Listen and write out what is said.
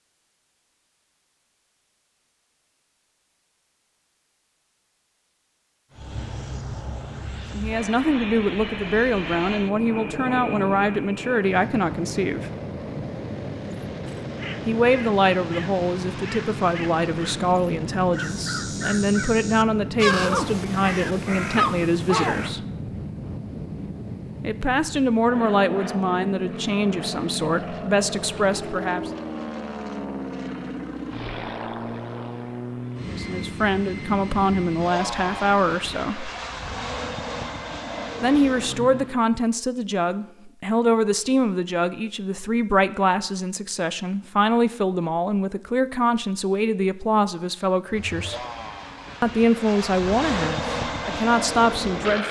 He has nothing to do but look at the burial ground, and what he will turn out when arrived at maturity I cannot conceive. He waved the light over the hole as if to typify the light of his scholarly intelligence, and then put it down on the table and stood behind it looking intently at his visitors. It passed into Mortimer Lightwood's mind that a change of some sort, best expressed perhaps as his friend, had come upon him in the last half hour or so. Then he restored the contents to the jug, held over the steam of the jug each of the 3 bright glasses in succession, finally filled them all, and with a clear conscience awaited the applause of his fellow creatures. Not the influence I want to have. I cannot stop some